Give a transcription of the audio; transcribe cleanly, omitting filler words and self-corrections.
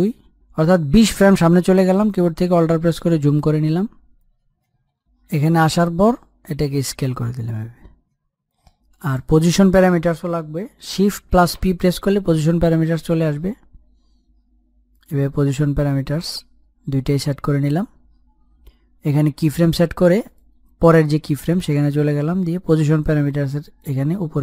অর্থাৎ 20 ফ্রেম সামনে চলে গেলাম, কিবোর্ড থেকে অল্টার প্রেস করে জুম করে নিলাম। এখানে আসার পর এটাকে স্কেল করে দিলাম। আর পজিশন প্যারামিটারসও লাগবে, শিফট প্লাস পি প্রেস করলে পজিশন প্যারামিটারস চলে আসবে। এভাবে পজিশন প্যারামিটারস দুইটাই সেট করে নিলাম। এখানে কি ফ্রেম সেট করে পরের যে কি ফ্রেম সেখানে চলে গেলাম, দিয়ে পজিশন প্যারামিটারসের এখানে উপরে